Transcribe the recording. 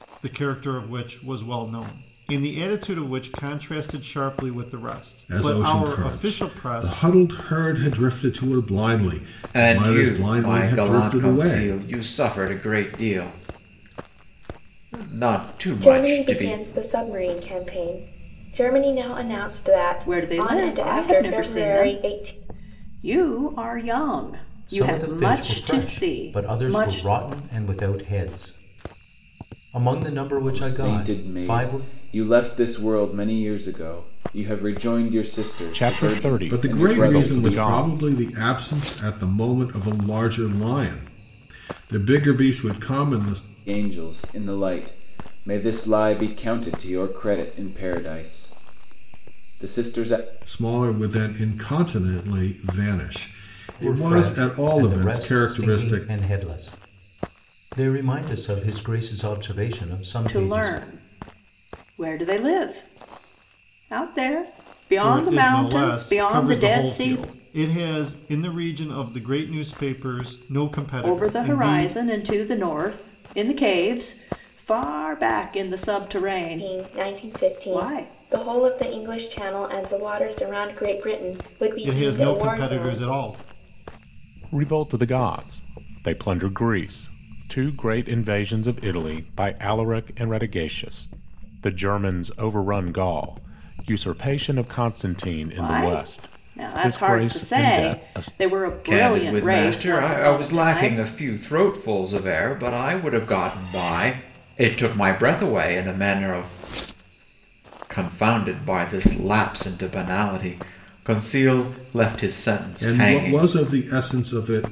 the character of which was well known, and the attitude of which contrasted sharply with the rest. As but our official press... The huddled herd had drifted to her blindly, and you, my gallant Conseil, you suffered a great deal. Not too much Germany begins the submarine campaign. Germany now announced that where do they on live? And after February 18th. You are young. You have much to see. But others were rotten and without heads. Among the number which I got, sainted maid, 5 were... You left this world many years ago. You have rejoined your sisters. Chapter 30. But the great reason was probably the absence at the moment of a larger lion. The bigger beast would come and the angels in the light. May this lie be counted to your credit in paradise. The sisters at smaller would then incontinently vanish. It was at all events characteristic and headless. They remind us of His Grace's observation of some pages. To learn. Where do they live? Out there, beyond the mountains, beyond the Dead Sea. It has, in the region of the great newspapers, no competitor. Over the horizon and to the north, in the caves, far back in the subterranean. In 1915, why? The whole of the English Channel and the waters around Great Britain would be deemed a war zone. It has no competitors at all. Revolt of the Goths. They plundered Greece. 2 great invasions of Italy by Alaric and Radagaisus. The Germans overrun Gaul. Usurpation of Constantine in the west. Now that's hard to say. They were a brilliant race. Master, I was lacking a few throatfuls of air, but I would have gotten by. It took my breath away in a manner of... Confounded by this lapse into banality, Conseil left his sentence hanging. And what was of the essence of it